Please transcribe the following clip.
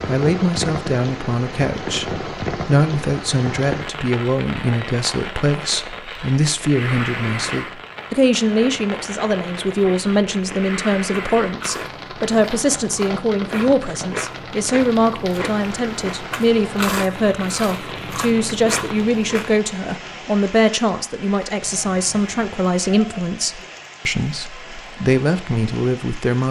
I laid myself down upon a couch, not without some dread to be alone in a desolate place, and this fear hindered my sleep. Occasionally she mixes other names with yours and mentions them in terms of abhorrence, but her persistency in calling for your presence is so remarkable that I am tempted, merely from what I have heard myself, to suggest that you really should go to her, on the bare chance that you might exercise some tranquilizing influence. They left me to live with their mother.